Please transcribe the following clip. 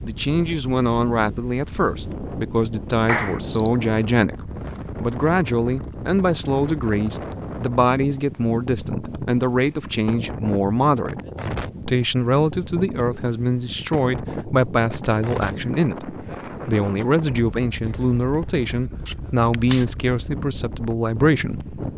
The changes went on rapidly at first, because the tides were so gigantic. But gradually, and by slow degrees, the bodies get more distant, and the rate of change more moderate. Rotation relative to the Earth has been destroyed by past tidal action in it, the only residue of ancient lunar rotation now being a scarcely perceptible libration.